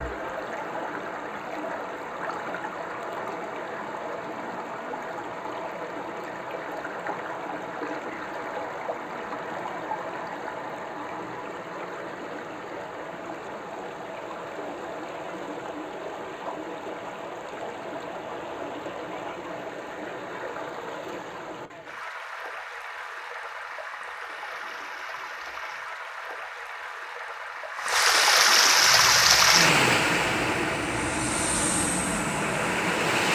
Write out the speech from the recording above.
(no speech)